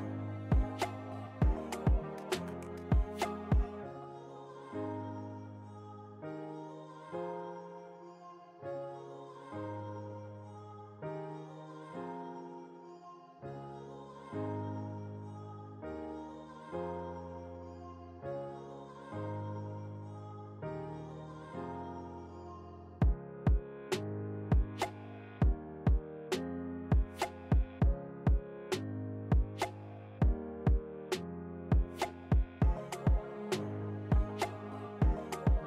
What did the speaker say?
(no speech)